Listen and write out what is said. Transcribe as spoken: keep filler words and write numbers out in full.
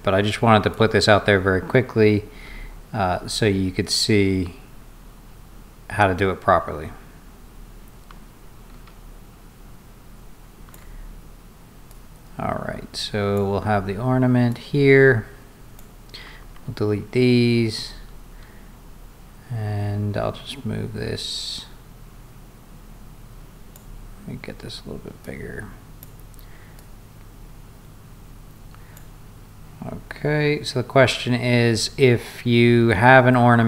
But I just wanted to put this out there very quickly uh, so you could see how to do it properly. Alright, so we'll have the ornament here. We'll delete these. And I'll just move this. Let me get this a little bit bigger. Okay, so the question is, if you have an ornament